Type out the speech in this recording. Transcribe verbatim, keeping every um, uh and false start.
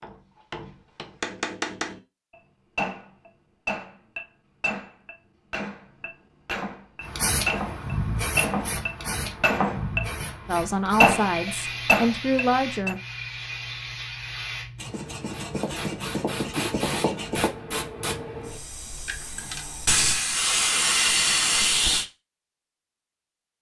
Bells on all sides, and grew larger.